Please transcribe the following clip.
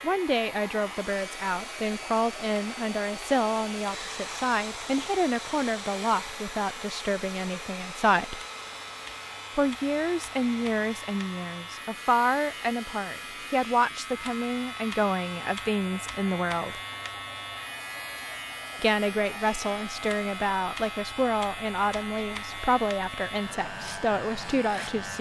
One day I drove the birds out, then crawled in under a sill on the opposite side and hid in a corner of the loft without disturbing anything inside. For years and years and years, afar and apart, he had watched the coming and going of things in the world. Began a great rustle and stirring about like a squirrel in autumn leaves, probably after insects, though it was too dark to see.